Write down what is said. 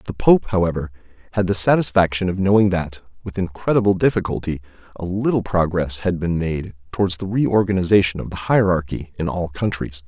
The Pope, however, had the satisfaction of knowing that, with incredible difficulty, a little progress had been made towards the reorganization of the hierarchy in all countries.